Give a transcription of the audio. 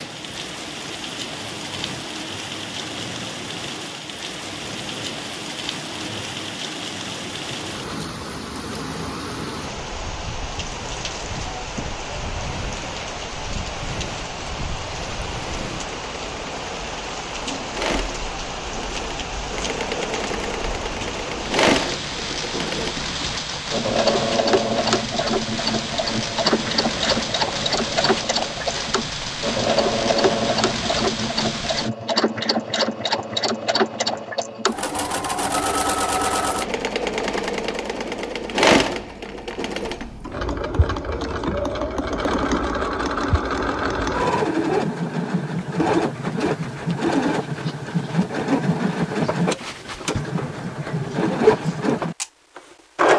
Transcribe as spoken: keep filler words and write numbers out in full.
(no speech)